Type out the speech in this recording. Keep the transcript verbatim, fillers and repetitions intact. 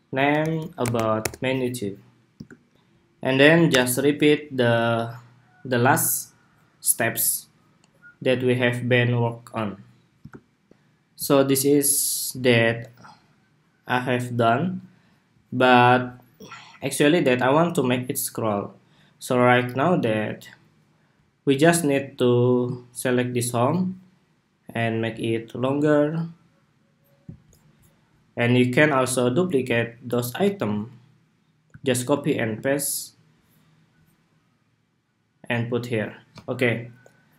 name about magnitude, and then just repeat the the last steps that we have been worked on. So this is that I have done, but actually that I want to make it scroll. So right now that we just need to select this home and make it longer, and you can also duplicate those items. Just copy and paste and put here. Okay,